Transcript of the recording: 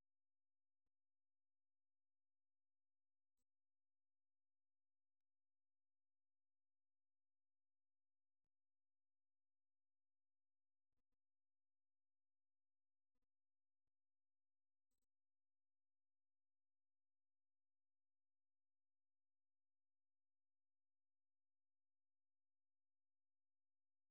(no speech)